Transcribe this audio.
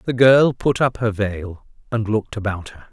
The girl put up her veil and looked about her.